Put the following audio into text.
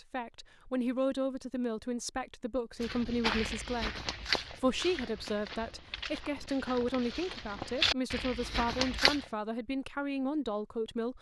effect when he rode over to the mill to inspect the books in company with Mrs. Glegg, for she had observed that, if Guest & Co. would only think about it, Mr. Tover's father and grandfather had been carrying on Dorlcote Mill